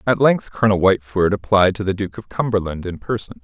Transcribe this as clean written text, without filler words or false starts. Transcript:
At length Colonel Whitefoord applied to the Duke of Cumberland in person,